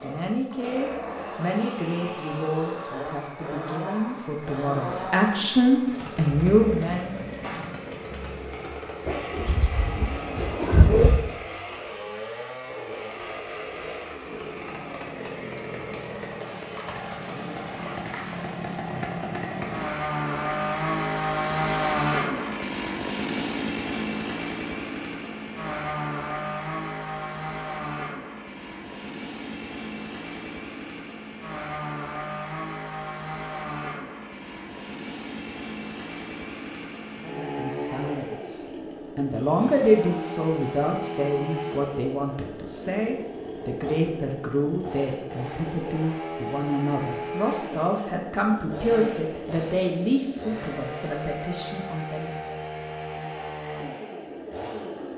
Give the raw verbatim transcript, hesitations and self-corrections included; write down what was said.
In any case, many great rewards would have to be given for tomorrow's action, and new men. In silence. And the longer they did so without saying what they wanted to say, the greater grew their antipathy to one another. Rostov had come to Tilsit the day least suitable for a petition on death.